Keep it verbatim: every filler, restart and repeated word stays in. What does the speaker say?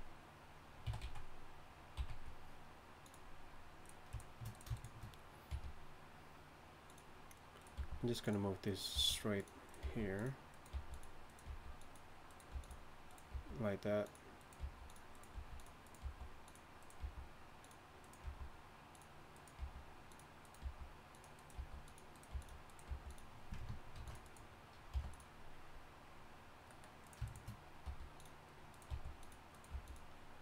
I'm just gonna move this straight here, like that.